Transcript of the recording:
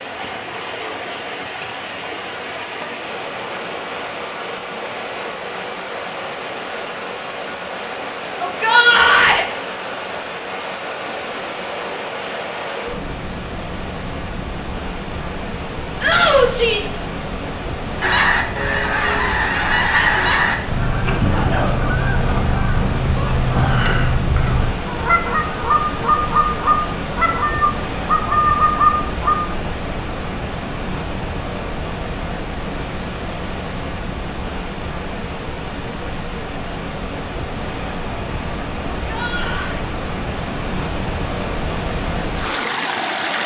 Oh God! Oh jeez!